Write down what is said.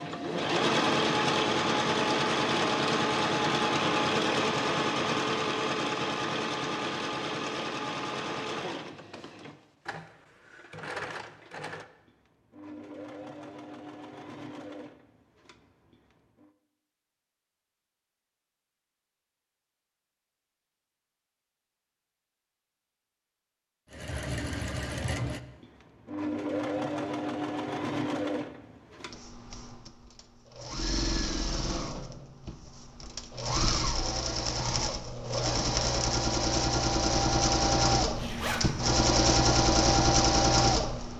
(no speech)